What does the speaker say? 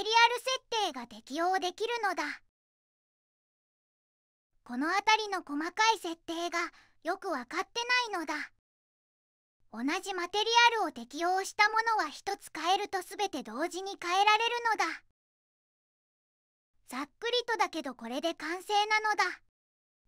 リアル設定が適用できるのだ。このあたりの細かい設定がよくわかってないのだ。同じマテリアルを適用したものは一つ変えるとすべて同時に変えられるのだ。ざっくりとだけどこれで完成なのだ。